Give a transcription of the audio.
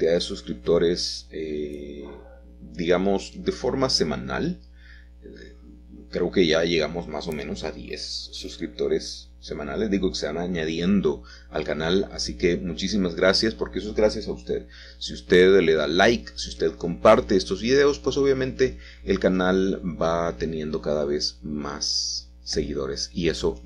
cantidad de suscriptores, digamos, de forma semanal. Creo que ya llegamos más o menos a 10 suscriptores semanales. Digo que se van añadiendo al canal, así que muchísimas gracias, porque eso es gracias a usted. Si usted le da like, si usted comparte estos videos, pues obviamente el canal va teniendo cada vez más seguidores, y eso